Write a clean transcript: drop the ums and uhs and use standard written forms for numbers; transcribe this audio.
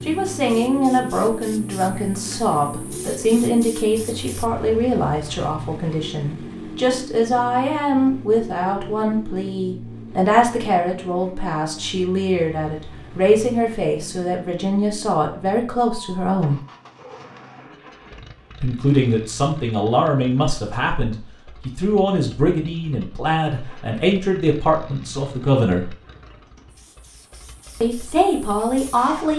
She was singing in a broken, drunken sob that seemed to indicate that she partly realized her awful condition. "Just as I am, without one plea." And as the carriage rolled past, she leered at it, raising her face so that Virginia saw it very close to her own. Concluding that something alarming must have happened, he threw on his brigandine and plaid and entered the apartments of the governor. "They say, Polly, awfully